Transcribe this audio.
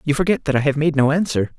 You forget that I have made no answer.